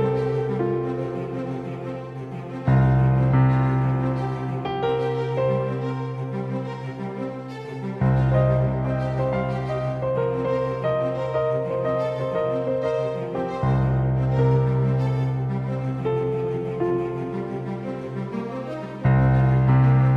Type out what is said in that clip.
(no speech)